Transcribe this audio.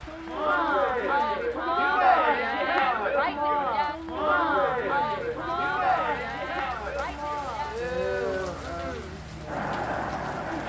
(no speech)